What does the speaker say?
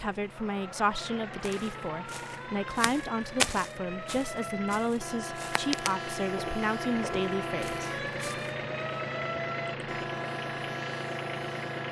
recovered from my exhaustion of the day before, and I climbed onto the platform just as the Nautilus's chief officer was pronouncing his daily phrase.